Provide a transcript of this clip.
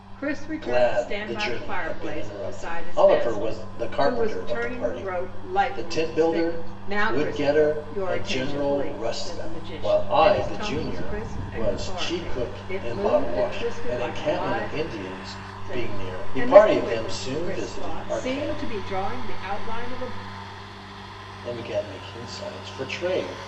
Chris returned to stand by the fireplace beside his Oliver was the carpenter of the party, the tent builder, wood getter, and general rustman, while I, the junior, was chief cook and bottle washer, and encampment of Indians being near. A party of them soon visited our camp and began making signs for trade.